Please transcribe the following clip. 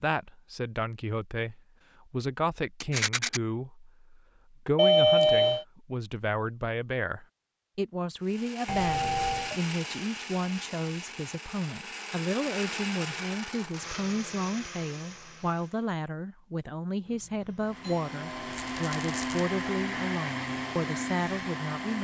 "That," said Don Quixote, "was a Gothic king who, going a-hunting, was devoured by a bear." It was really a battle in which each one chose his opponent. A little urchin would hang to his pony's long tail, while the latter, with only his head above water, glided sportively along, for the saddle would not remain